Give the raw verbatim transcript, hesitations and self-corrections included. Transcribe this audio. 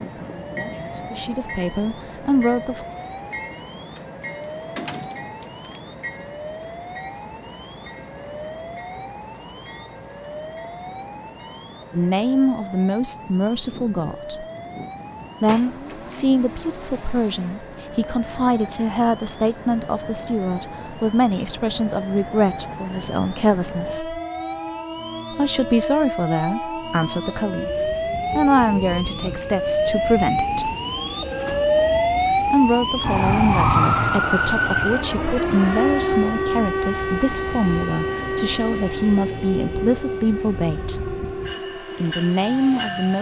took a sheet of paper and wrote the name of the most merciful God. Then, seeing the beautiful Persian, he confided to her the statement of the steward, with many expressions of regret for his own carelessness. "I should be sorry for that," answered the Caliph, "and I am going to take steps to prevent it," and wrote the following letter, at the top of which he put in very small characters this formula to show that he must be implicitly obeyed: "In the name of the